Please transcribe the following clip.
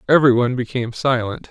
Everyone became silent.